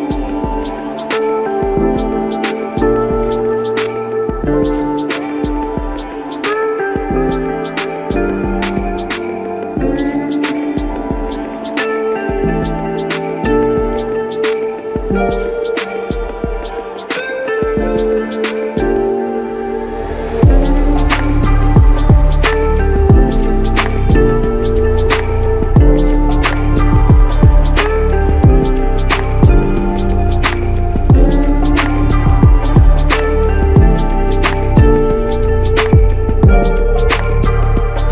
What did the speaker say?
(no speech)